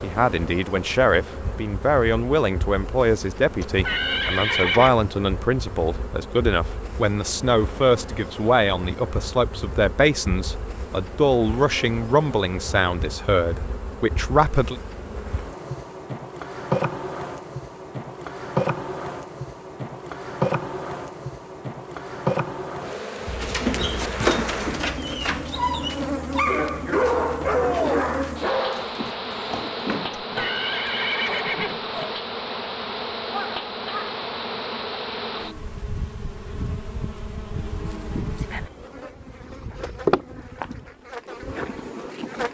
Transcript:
He had indeed, when sheriff, been very unwilling to employ as his deputy a man so violent and unprincipled as Goodenough. When the snow first gives way on the upper slopes of their basins, a dull, rushing, rumbling sound is heard, which rapidly